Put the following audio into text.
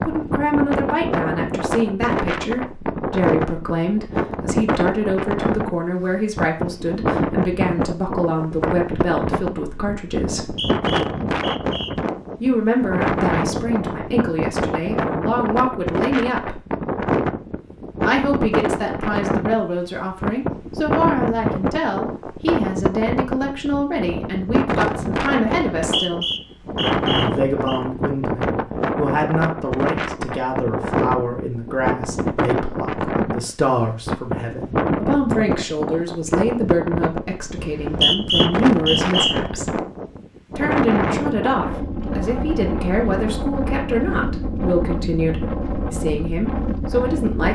Couldn't cram another bite down after seeing that picture, Jerry proclaimed, as he darted over to the corner where his rifle stood and began to buckle on the webbed belt filled with cartridges. You remember that I sprained my ankle yesterday, and a long walk would lay me up. I hope he gets that prize the railroads are offering. So far as I can tell, he has a dandy collection already, and we've got some time ahead of us still. The vagabond Gwynplaine, who had not the right to gather a flower in the grass, may pluck the stars from heaven. Upon Frank's shoulders was laid the burden of extricating them from numerous mishaps. Turned and trotted off, as if he didn't care whether school kept or not, Will continued, seeing him, so it isn't like